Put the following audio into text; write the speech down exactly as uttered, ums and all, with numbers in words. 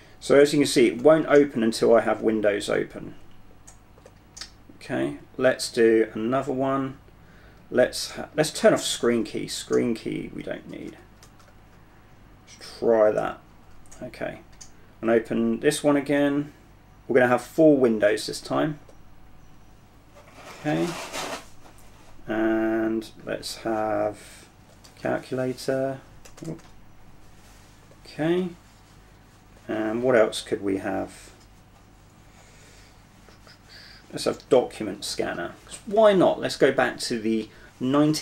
So as you can see, it won't open until I have Windows open. Okay, let's do another one. Let's let's turn off screen key. Screen key we don't need. Let's try that. Okay, and open this one again. We're going to have four windows this time. Okay, and let's have calculator. Okay, and what else could we have? Let's have document scanner. Why not? Let's go back to the nineteen